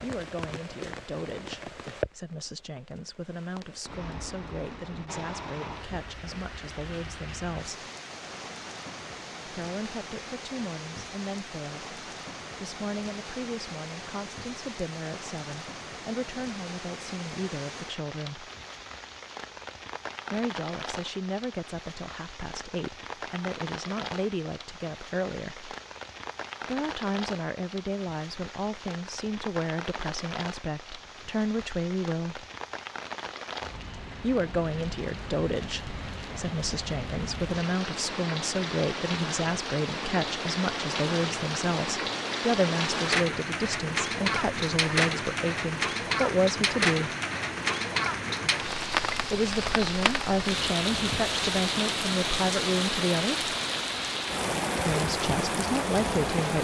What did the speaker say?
You are going into your dotage, said Mrs. Jenkins, with an amount of scorn so great that it exasperated Ketch as much as the words themselves. Caroline kept it for 2 mornings, and then failed. This morning and the previous morning Constance had been there at 7, and returned home without seeing either of the children. Mary Jolliffe says she never gets up until 8:30, and that it is not ladylike to get up earlier. There are times in our everyday lives when all things seem to wear a depressing aspect, turn which way we will. You are going into your dotage, said Mrs. Jenkins, with an amount of scorn so great that it exasperated Ketch as much as the words themselves. The other masters lived at a distance, and Ketch's old legs were aching. What was he to do? It was the prisoner, Arthur Channing, who fetched the banknote from your private room to the other. Colonel's chest was not likely to invite